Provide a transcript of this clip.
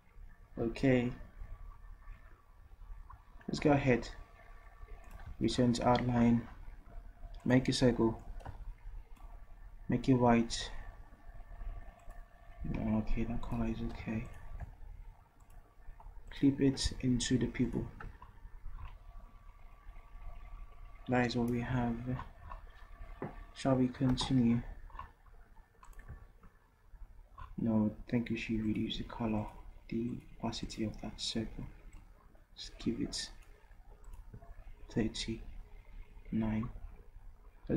Okay, let's go ahead, return to outline, make a circle, make it white. Okay, that color is okay. Clip it into the pupil. That is what we have. Shall we continue? No, I think we should reduce the color, the opacity of that circle. Let's give it 39.